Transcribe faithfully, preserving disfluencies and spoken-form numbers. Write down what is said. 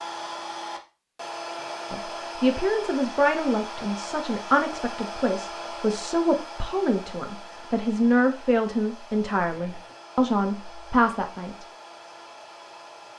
The appearance of his bride-elect in such an unexpected place was so appalling to him that his nerve failed him entirely. Valjean passed that night.